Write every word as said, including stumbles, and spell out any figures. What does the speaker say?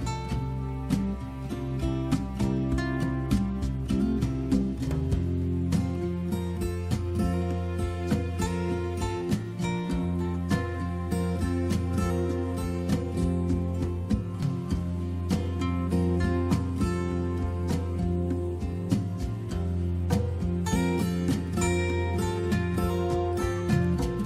(no speech)